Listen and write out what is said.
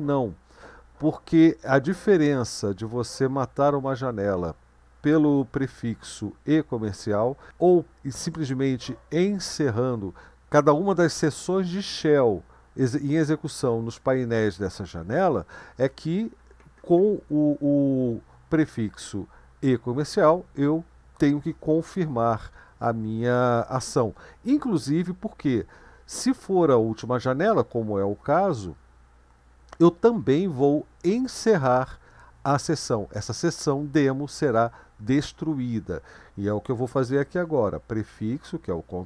Não, porque a diferença de você matar uma janela pelo prefixo e comercial ou simplesmente encerrando cada uma das sessões de shell em execução nos painéis dessa janela é que com o prefixo e comercial eu tenho que confirmar a minha ação. Inclusive porque se for a última janela, como é o caso, eu também vou encerrar a sessão. Essa sessão demo será destruída. E é o que eu vou fazer aqui agora. Prefixo, que é o